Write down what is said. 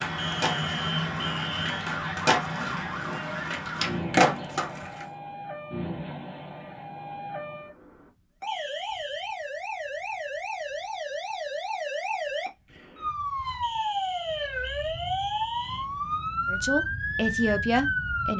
Ethiopia